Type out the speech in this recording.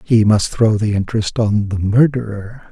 He must throw the interest on the murderer.